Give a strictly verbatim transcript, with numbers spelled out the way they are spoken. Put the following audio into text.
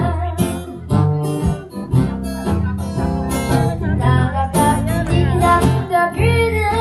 (no speech)